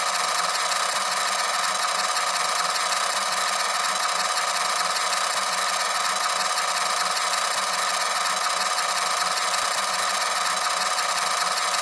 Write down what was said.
(no speech)